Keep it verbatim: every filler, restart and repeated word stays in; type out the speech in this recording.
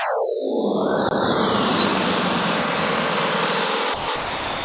(no speech)